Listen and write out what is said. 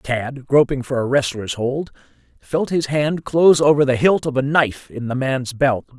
Tad, groping for a wrestler's hold, felt his hand close over the hilt of a knife in the man's belt